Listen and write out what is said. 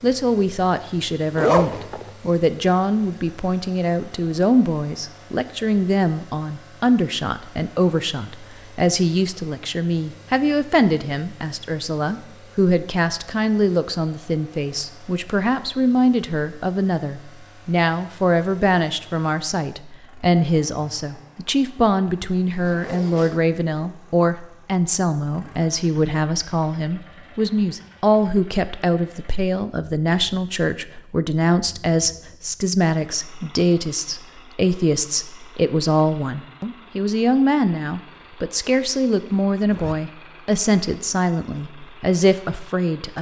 Little we thought he should ever own it, or that John would be pointing it out to his own boys, lecturing them on undershot and overshot, as he used to lecture me. "Have you offended him?" asked Ursula, who had cast kindly looks on the thin face, which perhaps reminded her of another, now forever banished from our sight, and his also. The chief bond between her and Lord Ravenel, or Anselmo, as he would have us call him, was music. All who kept out of the pale of the national church were denounced as schismatics, deists, atheists. It was all one. He was a young man now, but scarcely looked more than a boy, assented silently, as if afraid to